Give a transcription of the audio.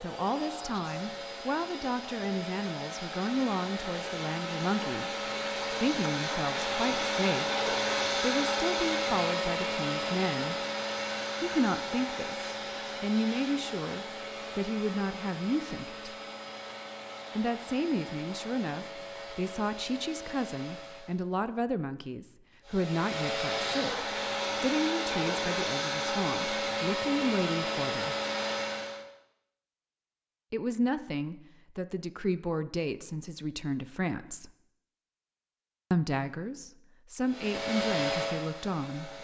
So all this time, while the doctor and his animals were going along towards the land of the monkeys, thinking themselves quite safe, they were still being followed by the king's men. You cannot think this, and you may be sure that he would not have you think it. And that same evening, sure enough, they saw Chi-Chi's cousin and a lot of other monkeys, who had not yet got sick, sitting in the trees by the edge of the swamp, looking and waiting for them. It was nothing that the decree bore date since his return to France. Some daggers, some ate and drank as they looked on,